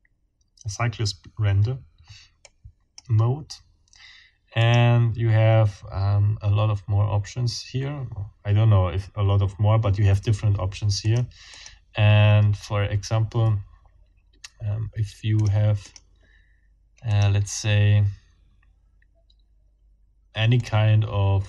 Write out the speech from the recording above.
cyclist render mode, and you have a lot of more options here. I don't know if a lot of more, but you have different options here. And for example, if you have let's say any kind of